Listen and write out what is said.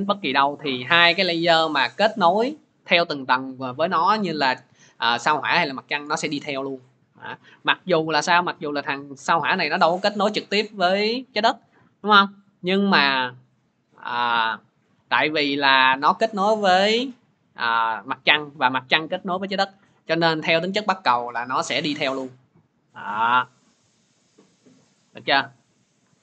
bất kỳ đâu thì hai cái layer mà kết nối theo từng tầng và với nó như là sao hỏa hay là mặt trăng, nó sẽ đi theo luôn. Mặc dù là sao, mặc dù là thằng sao hỏa này nó đâu có kết nối trực tiếp với trái đất, đúng không? Nhưng mà tại vì là nó kết nối với mặt trăng và mặt trăng kết nối với trái đất, cho nên theo tính chất bắc cầu là nó sẽ đi theo luôn. Được chưa?